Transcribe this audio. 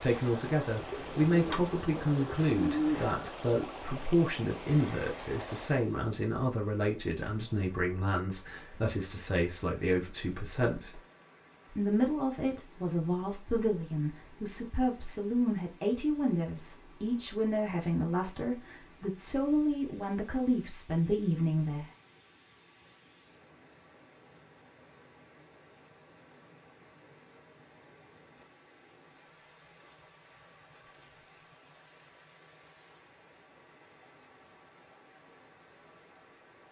Taken all together, we may probably conclude that the proportion of inverts is the same as in other related and neighbouring lands, that is to say, slightly over 2%. In the middle of it was a vast pavilion, whose superb saloon had 80 windows, each window having a lustre, lit solely when the Caliph spent the evening there.